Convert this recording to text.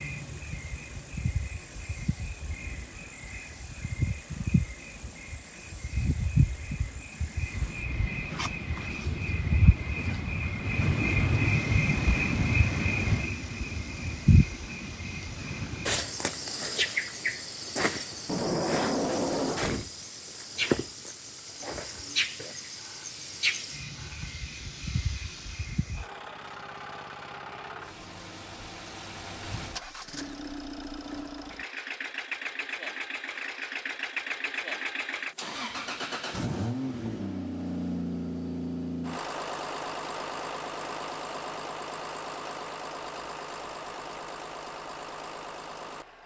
(no speech)